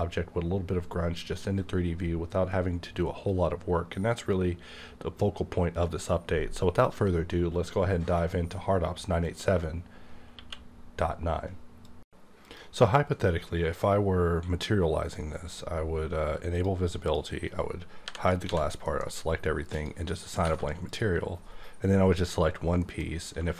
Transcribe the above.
object with a little bit of grunge just in the 3D view without having to do a whole lot of work, and that's really the focal point of this update. So without further ado, let's go ahead and dive into HardOps 987.9. So hypothetically, if I were materializing this, I would enable visibility, I would hide the glass part, I would select everything and just assign a blank material, and then I would just select one piece, and if